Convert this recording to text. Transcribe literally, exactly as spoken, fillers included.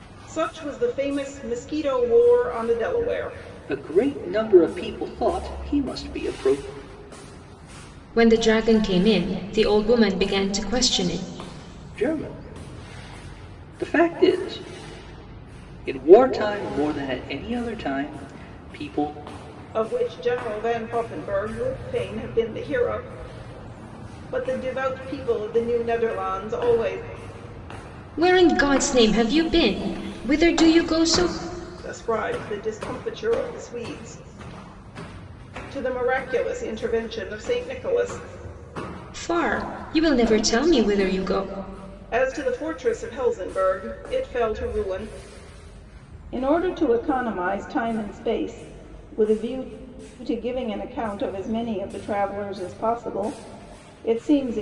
Such was the famous Mosquito War on the Delaware. A great number of people thought he must be a prophet. When the dragon came in, the old woman began to question it. German. The fact is, in wartime more than at any other time, people, of which General Van Poffenburgh would fain have been the hero, but the devout people of the New Netherlands always... Where in God's name have you been? Whither do you go so... ascribed the discomfiture of the Swedes to the miraculous intervention of Saint Nicholas. Far, you will never tell me whither you go. As to the fortress of Helsingborg, it fell to ruin. In order to economize time and space, with a view to giving an account of as many of the travelers as possible, it seems